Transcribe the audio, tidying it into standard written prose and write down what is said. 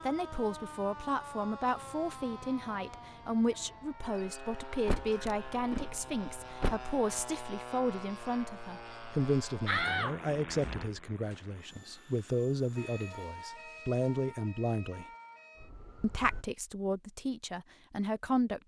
Then they paused before a platform about 4 feet in height, on which reposed what appeared to be a gigantic sphinx, her paws stiffly folded in front of her. Convinced of my valor, I accepted his congratulations, with those of the other boys, blandly and blindly. Tactics toward the teacher and her conduct